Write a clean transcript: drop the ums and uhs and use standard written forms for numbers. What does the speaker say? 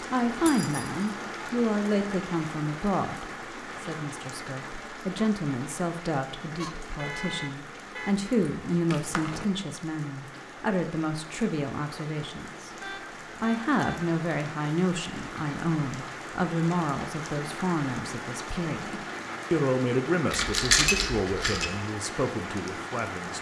"I find, ma'am, you are lately come from abroad," said Mr. Scrope, a gentleman self-dubbed a deep politician, and who, in the most sententious manner, uttered the most trivial observations. "I have no very high notion, I own, of the morals of those foreigners at this period." The Earl made a grimace, which was habitual with him when he was spoken to with flattering